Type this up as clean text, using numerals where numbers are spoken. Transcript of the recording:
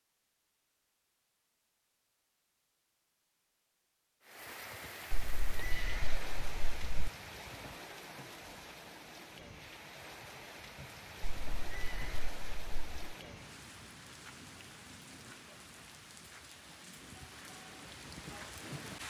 (no speech)